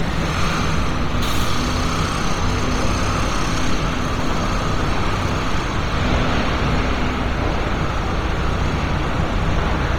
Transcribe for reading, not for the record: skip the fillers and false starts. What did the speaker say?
(no speech)